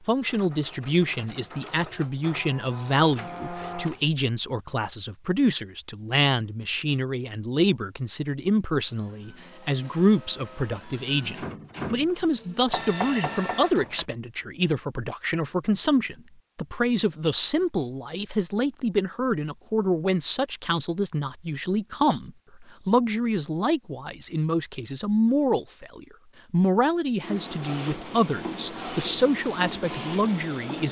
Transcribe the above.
Functional distribution is the attribution of value to agents or classes of producers, to land, machinery, and labor considered impersonally as groups of productive agents. But income is thus diverted from other expenditure, either for production or for consumption. The praise of the simple life has lately been heard in a quarter whence such counsel does not usually come. Luxury is likewise, in most cases, a moral failure. Morality has to do with others. The social aspect of luxury is